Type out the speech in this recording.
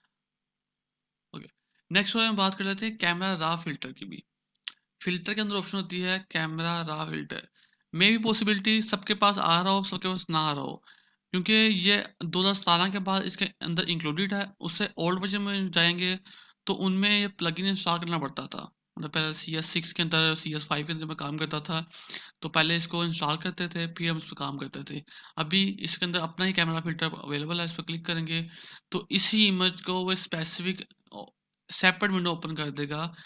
Okay, next वाले में बात कर लेते हैं कैमरा रा फिल्टर की भी। फिल्टर के अंदर ऑप्शन होती है कैमरा रा फिल्टर। मे भी पॉसिबिलिटी सबके पास आ रहा हो, सबके पास ना आ रहा हो, क्योंकि ये 2017 के बाद इसके अंदर इंक्लूडेड है। उससे ओल्ड वर्जन में जाएंगे तो उनमें ये प्लगइन इंस्टॉल करना पड़ता था। मतलब पहले CS6 के अंदर, CS5 के अंदर मैं काम करता था, तो पहले इसको इंस्टॉल करते थे, फिर हम इस पर काम करते थे। अभी इसके अंदर अपना ही कैमरा फिल्टर अवेलेबल है। इस पर क्लिक करेंगे तो इसी इमेज को वो स्पेसिफिक सेपरेट विंडो ओपन कर देगा